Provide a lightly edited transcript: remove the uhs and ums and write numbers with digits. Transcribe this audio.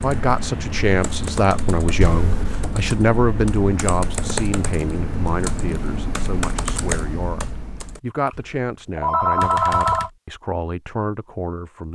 I got such a chance as that when I was young. I should never have been doing jobs of scene painting at minor theaters and so much as swear yard. You've got the chance now, but I never have. Crawley turned a corner from